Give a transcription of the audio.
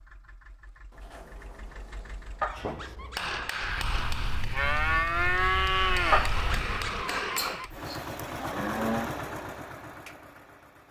(no speech)